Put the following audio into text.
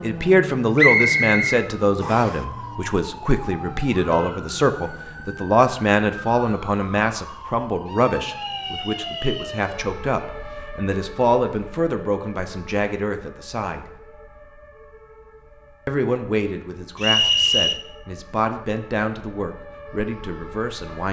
It appeared from the little this man said to those about him, which was quickly repeated all over the circle, that the lost man had fallen upon a mass of crumbled rubbish with which the pit was half choked up, and that his fall had been further broken by some jagged earth at the side. Everyone waited with his grasp set and his body bent down to the work, ready to reverse and wind